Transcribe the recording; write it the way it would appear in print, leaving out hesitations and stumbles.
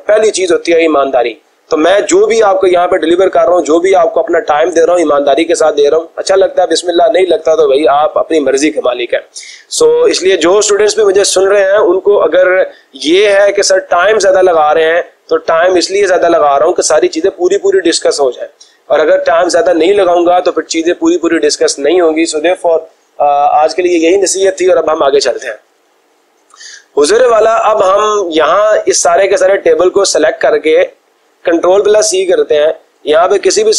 पहली चीज होती है ईमानदारी। तो मैं जो भी आपको यहाँ पे डिलीवर कर रहा हूँ, जो भी आपको अपना टाइम दे रहा हूँ, ईमानदारी के साथ दे रहा हूँ। अच्छा लगता है बिस्मिल्लाह, नहीं लगता तो भाई आप अपनी मर्जी के मालिक हैं। सो इसलिए जो स्टूडेंट्स भी मुझे सुन रहे हैं उनको अगर ये है कि सर टाइम ज्यादा लगा रहे हैं, तो टाइम इसलिए ज्यादा लगा रहा हूँ कि सारी चीजें पूरी डिस्कस हो जाए, और अगर टाइम ज्यादा नहीं लगाऊंगा तो फिर चीजें पूरी डिस्कस नहीं होंगी। सो देयरफॉर आज के लिए यही नसीहत थी और अब हम आगे चलते हैं। हुजूर वाला, अब हम यहाँ इस सारे के सारे टेबल को सेलेक्ट करके Ctrl+C करते हैं। यहाँ पे किसी भी